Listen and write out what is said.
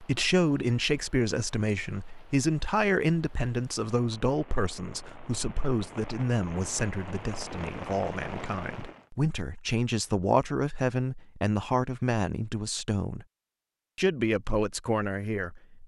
It showed, in Shakespeare's estimation, his entire independence of those dull persons who supposed that in them was centered the destiny of all mankind. Winter changes the water of heaven and the heart of man into a stone. Should be a poet's corner here.